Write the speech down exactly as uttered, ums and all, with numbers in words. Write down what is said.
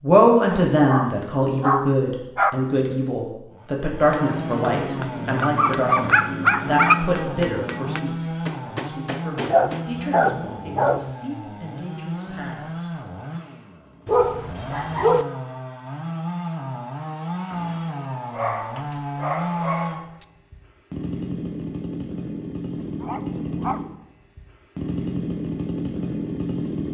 Woe unto them that call evil good, and good evil, that put darkness for light, and light for darkness, that put bitter for sweet, sweet for bitter. Dietrich was walking on steep and dangerous paths.